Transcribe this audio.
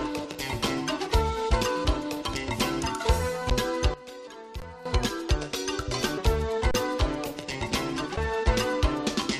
(no speech)